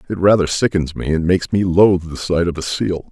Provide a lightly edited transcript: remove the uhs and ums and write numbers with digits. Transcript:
It rather sickens me and makes me loathe the sight of a seal.